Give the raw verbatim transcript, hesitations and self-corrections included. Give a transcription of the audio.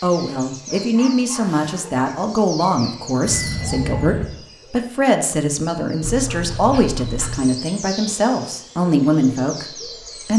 "Oh, well, if you need me so much as that, I'll go along, of course," said Gilbert. But Fred said his mother and sisters always did this kind of thing by themselves, only women folk.